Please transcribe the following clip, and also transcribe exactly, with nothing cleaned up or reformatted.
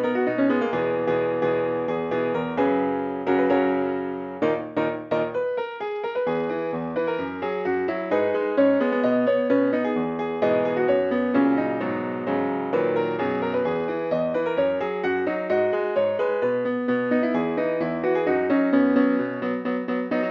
(no speech)